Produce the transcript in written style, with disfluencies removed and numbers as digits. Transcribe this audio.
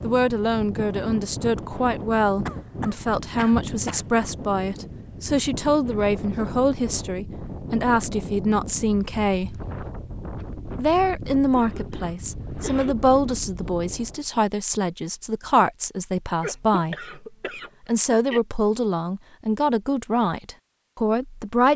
The word alone Gerda understood quite well, and felt how much was expressed by it. So she told the Raven her whole history, and asked if he had not seen Kay. There in the market place some of the boldest of the boys used to tie their sledges to the carts as they passed by, and so they were pulled along and got a good ride. For the bright